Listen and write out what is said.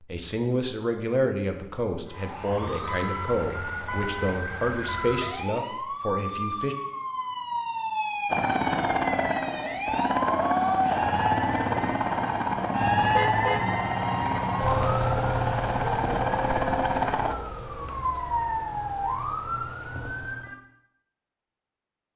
A sinuous irregularity of the coast had formed a kind of cove, which, though hardly spacious enough for a few fish,